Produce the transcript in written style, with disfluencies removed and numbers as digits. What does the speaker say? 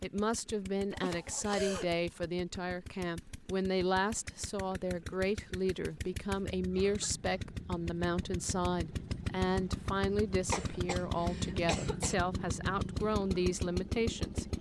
It must have been an exciting day for the entire camp when they last saw their great leader become a mere speck on the mountainside and finally disappear altogether. Itself has outgrown these limitations.